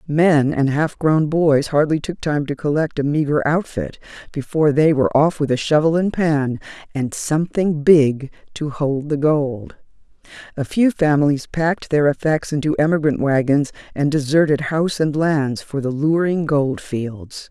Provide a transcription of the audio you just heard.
Men and half-grown boys hardly took time to collect a meager outfit before they were off with a shovel and pan and something big to hold the gold. A few families packed their effects into emigrant wagons and deserted house and lands for the luring gold fields.